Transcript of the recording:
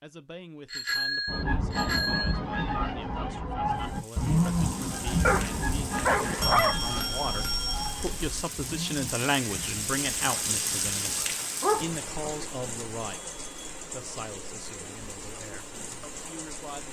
As obeying with his hand upon his heart follows by the water, put your supposition into language and bring it out, Mr. Venus. In the cause of the right. The silence is in the air. You replied